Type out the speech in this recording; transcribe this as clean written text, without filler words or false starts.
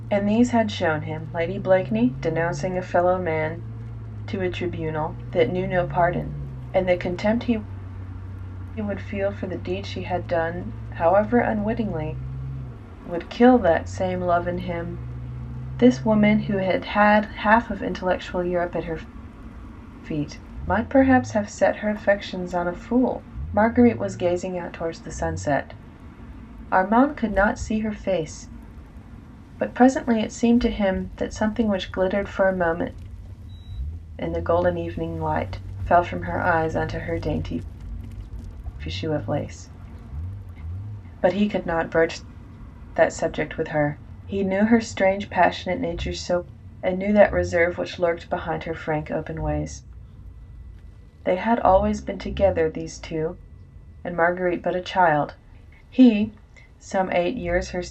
And these had shown him Lady Blakeney denouncing a fellow man to a tribunal that knew no pardon, and the contempt he would feel for the deed she had done, however unwittingly, would kill that same love in him. This woman, who had had half of intellectual Europe at her feet, might perhaps have set her affections on a fool. Marguerite was gazing out towards the sunset. Armand could not see her face, but presently it seemed to him that something which glittered for a moment in the golden evening light fell from her eyes onto her dainty fichu of lace. But he could not broach that subject with her. He knew her strange, passionate nature so, and knew that reserve which lurked behind her frank, open ways. They had always been together, these two, and Marguerite but a child. He, some 8 years her